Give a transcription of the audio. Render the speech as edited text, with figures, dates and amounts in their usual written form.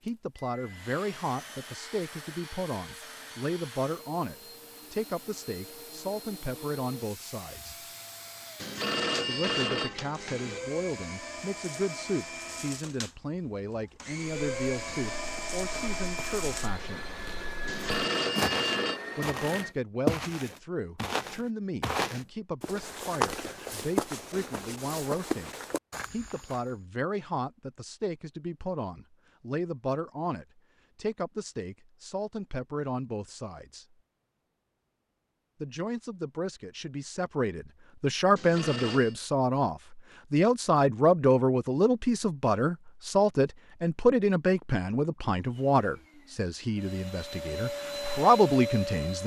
Heat the platter very hot that the steak is to be put on. Lay the butter on it. Take up the steak, salt and pepper it on both sides. The liquor that the calf's head is boiled in makes a good soup, seasoned in a plain way like any other veal soup, or seasoned turtle fashion. When the bones get well heated through, turn the meat and keep a brisk fire. Baste it frequently while roasting. Heat the platter very hot that the steak is to be put on. Lay the butter on it. Take up the steak, salt and pepper it on both sides. The joints of the brisket should be separated, the sharp ends of the ribs sawed off, the outside rubbed over with a little piece of butter, salt it, and put it in a bake pan with a pint of water, says he to the investigator, probably contains